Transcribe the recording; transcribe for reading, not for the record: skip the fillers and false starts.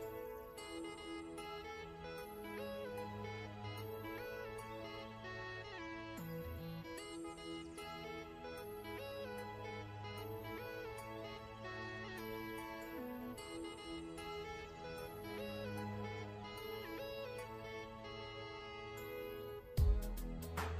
(no speech)